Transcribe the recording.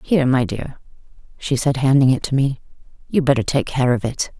"Here, my dear," she said, handing it to me. "You better take care of it.